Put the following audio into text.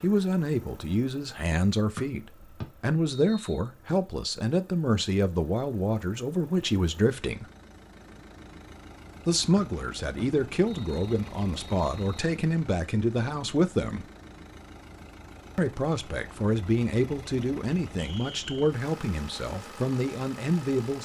He was unable to use his hands or feet, and was therefore helpless and at the mercy of the wild waters over which he was drifting. The smugglers had either killed Grogan on the spot or taken him back into the house with them. A prospect for his being able to do anything much toward helping himself from the unenviable